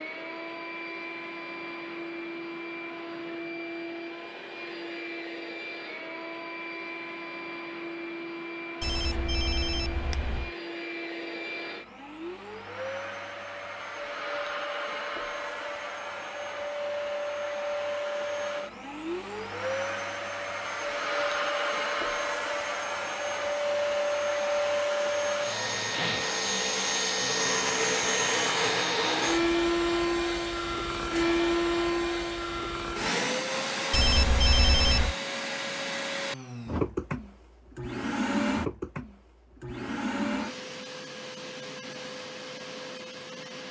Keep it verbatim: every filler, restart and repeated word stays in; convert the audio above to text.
(no speech)